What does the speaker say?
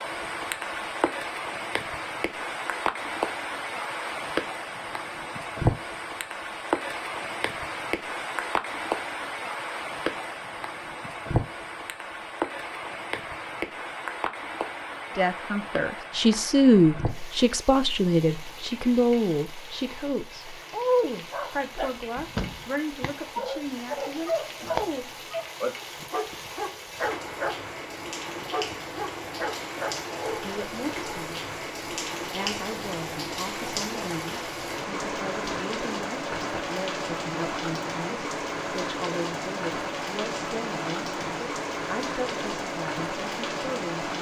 Death from thirst. She soothed, she expostulated, she condoled, she coaxed. "Oh!" cried poor Gluck, running to look up the chimney after him. "Oh!" What? He looked next to me. As I was an office on the land, I could tell the trees and branches that led such out from the house, which, although visited, was still my own. I felt justified in taking further